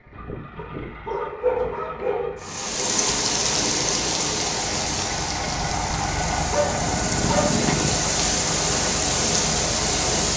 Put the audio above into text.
(no speech)